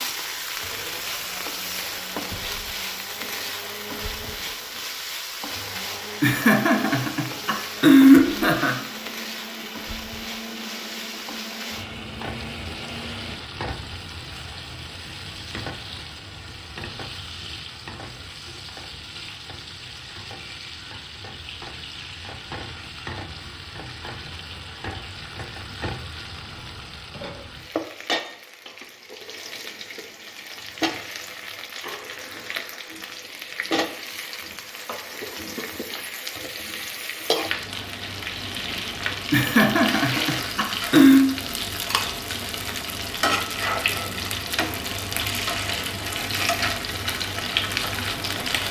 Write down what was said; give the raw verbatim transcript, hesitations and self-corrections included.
(no speech)